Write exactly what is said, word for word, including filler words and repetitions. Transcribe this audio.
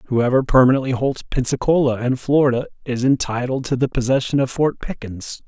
Whoever permanently holds Pensacola and Florida is entitled to the possession of Fort Pickens.